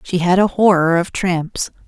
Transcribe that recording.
She had a horror of tramps.